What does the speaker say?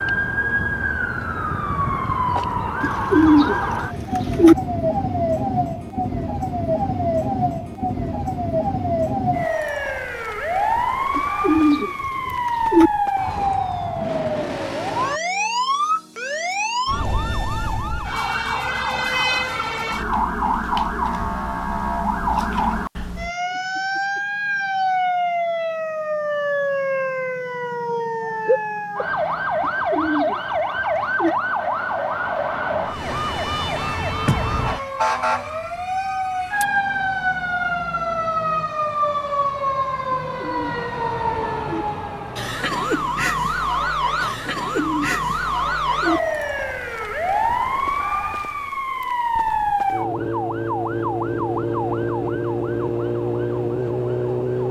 (no speech)